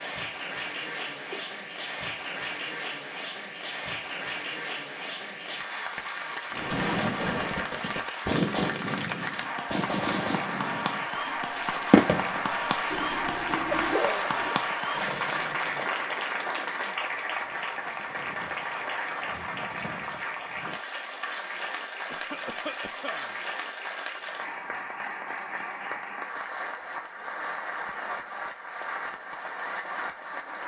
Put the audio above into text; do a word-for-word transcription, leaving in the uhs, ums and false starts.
(no speech)